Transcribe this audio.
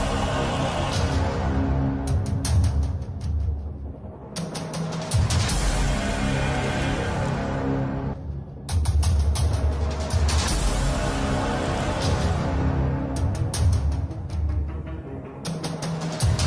(no speech)